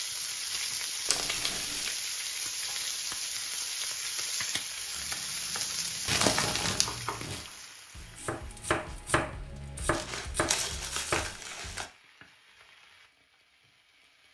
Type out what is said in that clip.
(no speech)